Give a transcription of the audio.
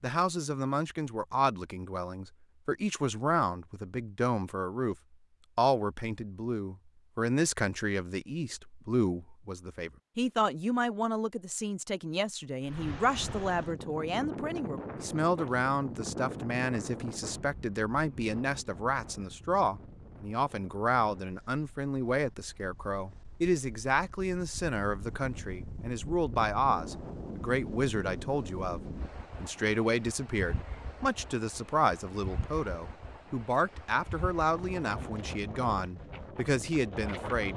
The houses of the Munchkins were odd-looking dwellings, for each was round with a big dome for a roof. All were painted blue, for in this country of the East, blue was the favorite. He thought you might want to look at the scenes taken yesterday, and he rushed the laboratory and the printing room. He smelled around the stuffed man as if he suspected there might be a nest of rats in the straw, and he often growled in an unfriendly way at the Scarecrow. It is exactly in the center of the country, and is ruled by Oz, the great wizard I told you of, and straightway disappeared, much to the surprise of little Toto, who barked after her loudly enough when she had gone, because he had been afraid